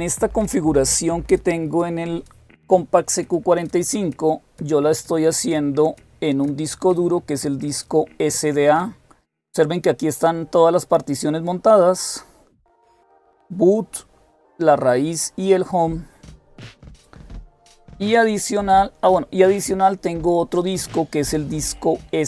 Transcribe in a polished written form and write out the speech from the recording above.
Esta configuración que tengo en el Compaq CQ45 yo la estoy haciendo en un disco duro que es el disco SDA. Observen que aquí están todas las particiones montadas: boot, la raíz y el home. Y adicional tengo otro disco que es el disco